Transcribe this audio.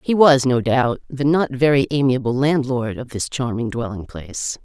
He was, no doubt, the not very amiable landlord of this charming dwelling-place.